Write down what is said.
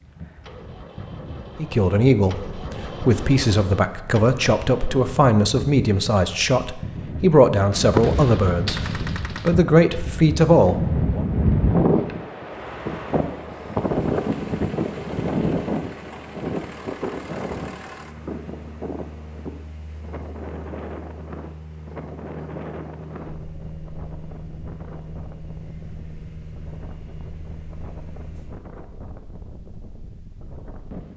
He killed an eagle. With pieces of the back cover chopped up to a fineness of medium-sized shot, he brought down several other birds. But the great feat of all